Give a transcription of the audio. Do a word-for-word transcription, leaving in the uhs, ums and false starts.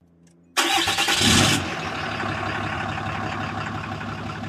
(no speech)